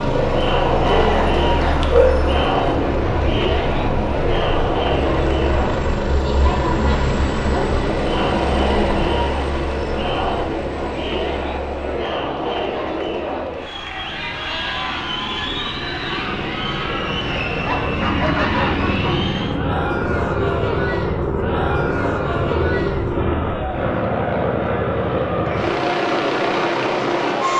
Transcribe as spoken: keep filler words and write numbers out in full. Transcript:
(no speech)